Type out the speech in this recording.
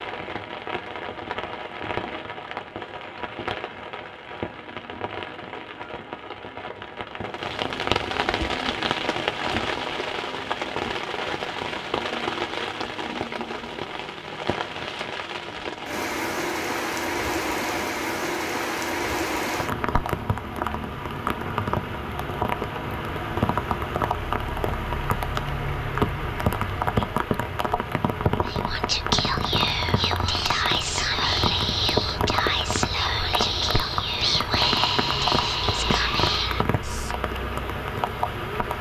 (no speech)